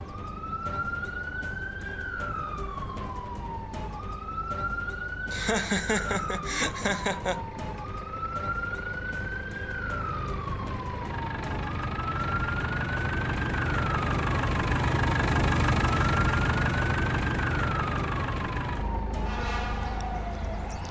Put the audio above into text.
(no speech)